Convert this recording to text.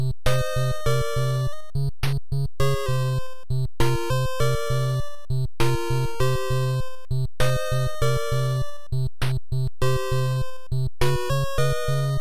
(no speech)